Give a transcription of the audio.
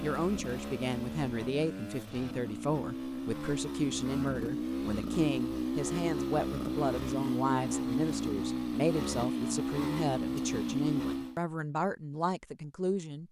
Your own church began with Henry VIII in 1534, with persecution and murder, when the king, his hands wet with the blood of his own wives and ministers, made himself the supreme head of the church in England. Reverend Barton liked the conclusion,